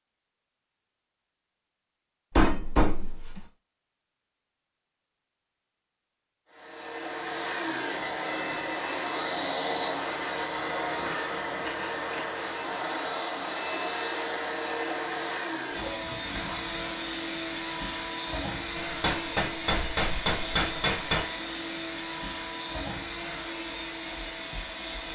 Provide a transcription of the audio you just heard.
(no speech)